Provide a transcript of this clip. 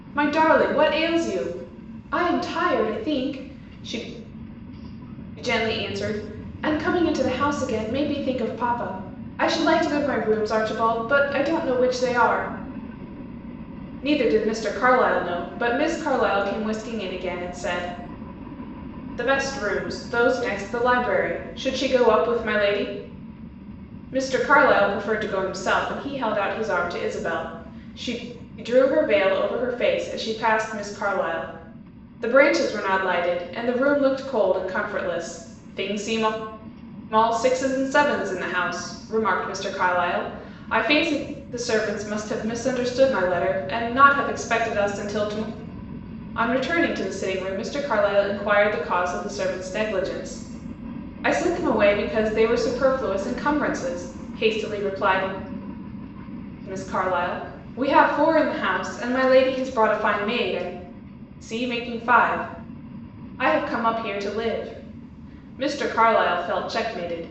My darling, what ails you? I am tired, I think, she gently answered, and coming into the house again made me think of Papa. I should like to go to my rooms, Archibald, but I don't know which they are. Neither did Mr. Carlyle know, but Miss Carlyle came whisking in again and said, "The best rooms, those next the library. Should she go up with my lady?" Mr. Carlyle preferred to go himself, and he held out his arm to Isabel. She drew her veil over her face as she passed Miss Carlyle. The branches were not lighted, and the room looked cold and comfortless. "Things seem all 6s and 7s in the house," remarked Mr. Carlyle. "I fancy the servants must have misunderstood my letter, and not have expected us until tomorrow." On returning to the sitting room, Mr. Carlyle inquired the cause of the servants' negligence. "I sent them away because they were superfluous encumbrances," hastily replied Miss Carlyle. "We have 4 in the house, and my lady has brought a fine maid, and see, making 5. I have come up here to live." Mr. Carlyle felt checkmated.